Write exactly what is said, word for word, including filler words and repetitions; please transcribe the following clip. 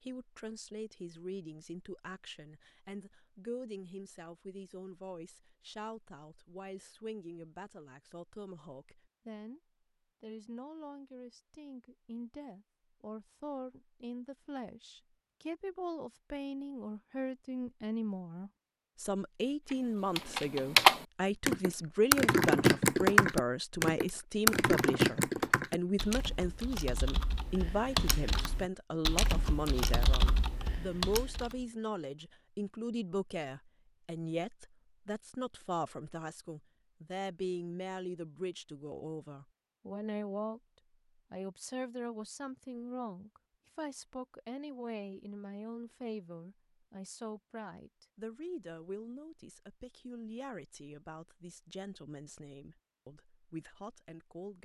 he would translate his readings into action and, goading himself with his own voice, shout out while swinging a battle-axe or tomahawk, "Then there is no longer a sting in death or thorn in the flesh, capable of paining or hurting any more." Some eighteen months ago, I took this brilliant bunch of brain purrs to my esteemed publisher, and with much enthusiasm invited him to spend a lot of money thereon. The most of his knowledge included Beaucaire, and yet that's not far from Tarascon, there being merely the bridge to go over. When I walked, I observed there was something wrong. If I spoke any way in my own favor, I saw pride. The reader will notice a peculiarity about this gentleman's name. With hot and cold